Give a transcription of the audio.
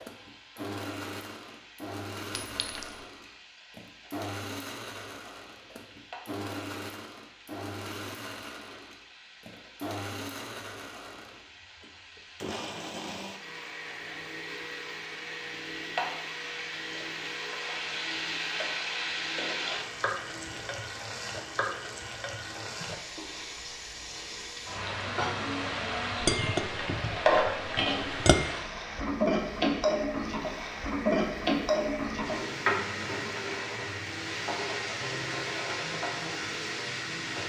(no speech)